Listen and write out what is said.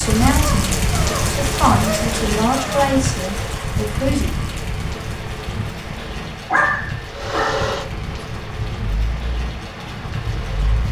To mountain to find such a large glacier or cruising.